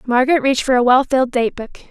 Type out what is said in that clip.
Margaret reached for a well-filled date book.